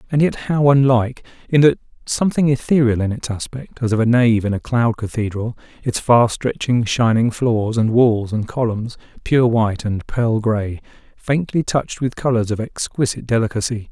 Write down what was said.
and yet how unlike, in that something ethereal in its aspect, as of a nave in a cloud cathedral, its far-stretching, shining floors and walls and columns, pure white and pearl grey, faintly touched with colours of exquisite delicacy,